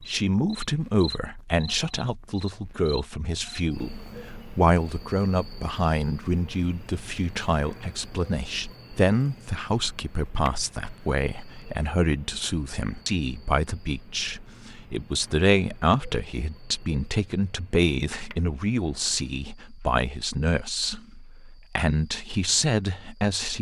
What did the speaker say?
She moved him over and shut out the little girl from his view, while the grown-up behind renewed the futile explanation. Then the housekeeper passed that way and hurried to soothe him. See, by the beach. It was the day after he had been taken to bathe in a real sea by his nurse. And he said, as he